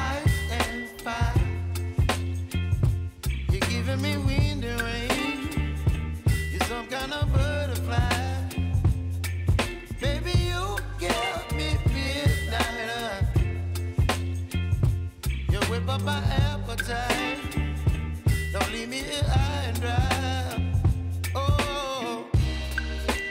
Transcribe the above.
Me wind and rain, you're some kind of butterfly. Baby, you give me midnight. You whip up my appetite. Don't leave me here high and dry.